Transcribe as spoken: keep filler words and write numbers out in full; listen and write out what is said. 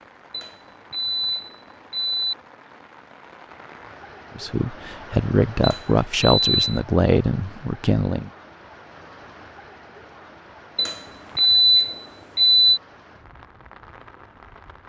who had rigged up rough shelters in the glade and were kindling.